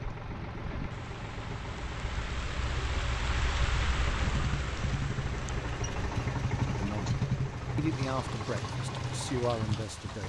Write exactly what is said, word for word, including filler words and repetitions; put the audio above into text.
Immediately after breakfast, pursue our investigation.